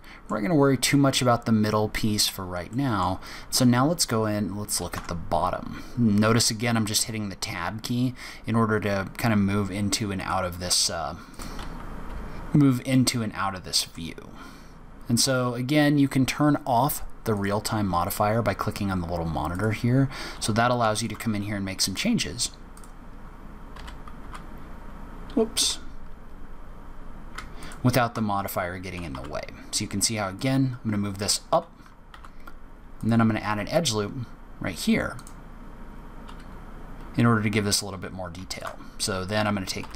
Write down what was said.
We're not going to worry too much about the middle piece for right now. So now let's go in and let's look at the bottom. Notice again I'm just hitting the tab key in order to kind of move into and out of this view. And so again, you can turn off the real-time modifier by clicking on the little monitor here. So that allows you to come in here and make some changes. Whoops. Without the modifier getting in the way. So you can see how, again, I'm going to move this up, and then I'm going to add an edge loop right here in order to give this a little bit more detail. So then I'm going to take